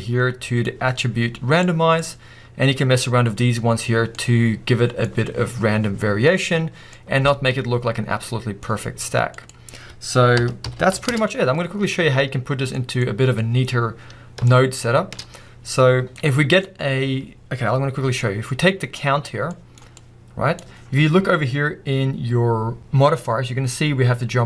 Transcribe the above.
here to the attribute randomize, and you can mess around with these ones here to give it a bit of random variation and not make it look like an absolutely perfect stack. So that's pretty much it. I'm going to quickly show you how you can put this into a bit of a neater node setup. So if we get I'm going to quickly show you. If we take the count here, right? If you look over here in your modifiers, you're going to see we have the geometry